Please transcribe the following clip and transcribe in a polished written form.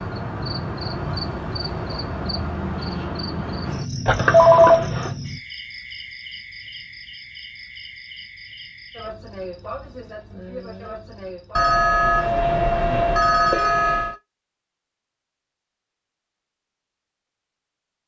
(no speech)